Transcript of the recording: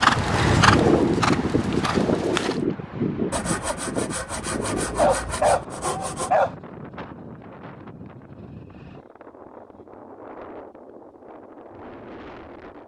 (no speech)